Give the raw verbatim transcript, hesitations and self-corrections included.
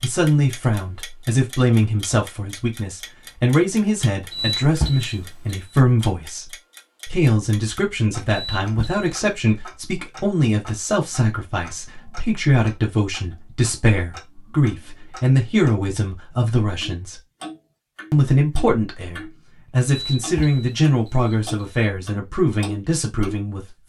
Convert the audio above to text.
He suddenly frowned, as if blaming himself for his weakness, and raising his head, addressed Mishu in a firm voice. Tales and descriptions of that time, without exception, speak only of the self-sacrifice, patriotic devotion, despair, grief, and the heroism of the Russians. With an important air, as if considering the general progress of affairs and approving and disapproving with